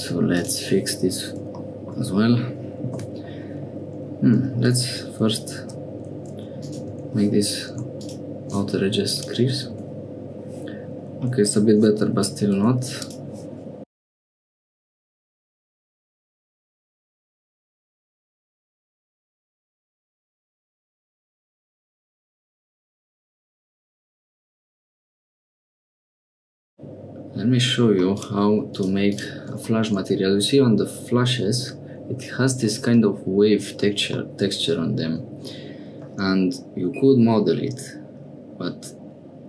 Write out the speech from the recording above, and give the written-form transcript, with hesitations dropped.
So let's fix this as well. Let's first make this outer edges crease. Okay, it's a bit better, but still not. Let me show you how to make a flash material. You see on the flashes, it has this kind of wave texture on them, and you could model it, but